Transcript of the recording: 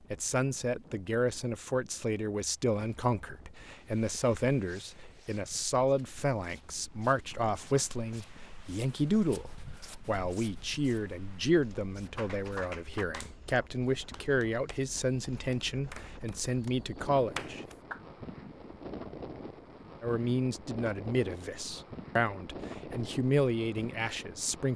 At sunset, the garrison of Fort Slater was still unconquered, and the South Enders, in a solid phalanx, marched off whistling Yankee Doodle, while we cheered and jeered them until they were out of hearing. Captain wished to carry out his son's intention and send me to college. Our means did not admit of this. Round and humiliating ashes sprinkled